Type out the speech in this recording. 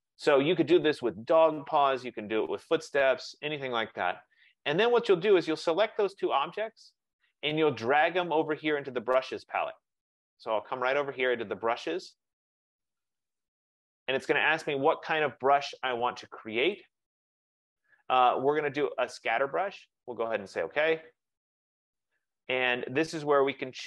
So you could do this with dog paws, you can do it with footsteps, anything like that. And then what you'll do is you'll select those two objects and you'll drag them over here into the brushes palette. So I'll come right over here into the brushes. And it's going to ask me what kind of brush I want to create. We're going to do a scatter brush. We'll go ahead and say OK. And this is where we can